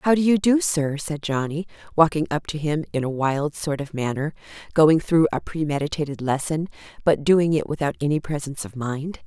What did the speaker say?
"How do you do, sir?" said Johnny, walking up to him in a wild sort of manner, going through a premeditated lesson, but doing it without any presence of mind.